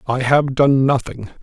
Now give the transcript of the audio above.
I have done nothing.